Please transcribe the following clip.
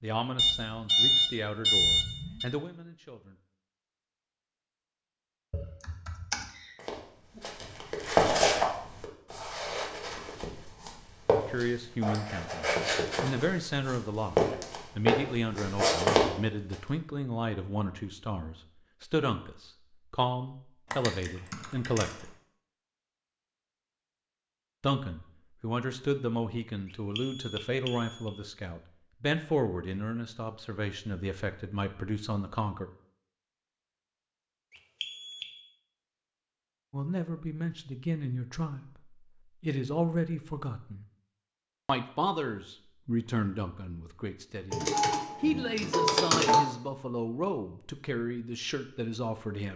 The ominous sounds reached the outer door, and the women and children. Curious human countenance. In the very center of the lodge, immediately under an opening that admitted the twinkling light of 1 or 2 stars, stood Uncas, calm, elevated, and collected. Duncan, who understood the Mohican to allude to the fatal rifle of the scout, bent forward in earnest observation of the effect it might produce on the conqueror. "Will never be mentioned again in your tribe. It is already forgotten." "White fathers," returned Duncan with great steadiness, "he lays aside his buffalo robe to carry the shirt that is offered him.